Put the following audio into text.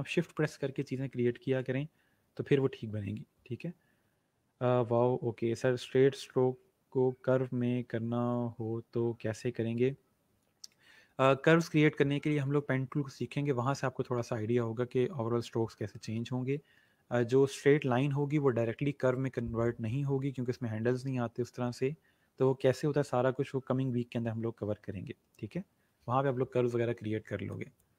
Shift press करके चीज़ें create किया करें तो फिर वो ठीक बनेगी, ठीक है। Wow, okay sir, straight stroke को कर्व में करना हो तो कैसे करेंगे? कर्व्स क्रिएट करने के लिए हम लोग पेन टूल को सीखेंगे, वहाँ से आपको थोड़ा सा आइडिया होगा कि ओवरऑल स्ट्रोक्स कैसे चेंज होंगे। जो स्ट्रेट लाइन होगी वो डायरेक्टली कर्व में कन्वर्ट नहीं होगी क्योंकि इसमें हैंडल्स नहीं आते उस तरह से, तो वो कैसे होता है सारा कुछ वो कमिंग वीक के अंदर हम लोग कवर करेंगे, ठीक है। वहाँ पे आप लोग कर्व्स वगैरह क्रिएट कर लोगे।